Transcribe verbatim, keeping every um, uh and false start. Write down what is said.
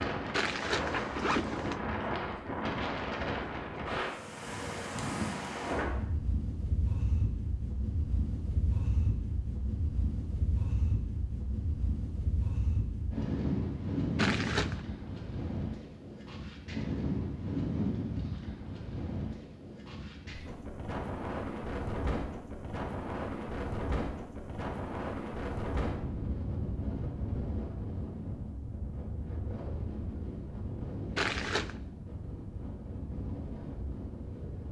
(no speech)